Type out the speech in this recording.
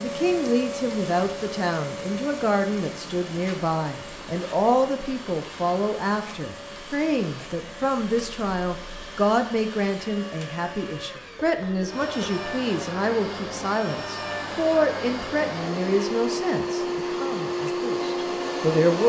The king leads him without the town into a garden that stood near by, and all the people follow after, praying that from this trial God may grant him a happy issue. Threaten as much as you please, and I will keep silence, for in threatening there is no sense. Come and host. For their